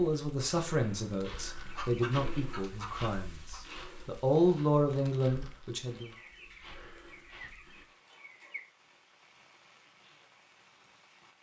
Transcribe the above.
As were the sufferings of Oates, they did not equal his crimes. The old law of England, which had been